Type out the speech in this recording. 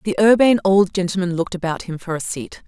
The urbane old gentleman looked about him for a seat.